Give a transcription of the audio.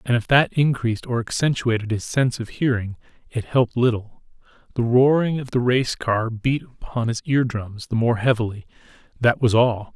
and if that increased or accentuated his sense of hearing, it helped little. The roaring of the race car beat upon his eardrums the more heavily. That was all.